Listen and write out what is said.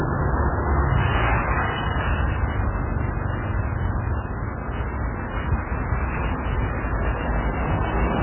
(no speech)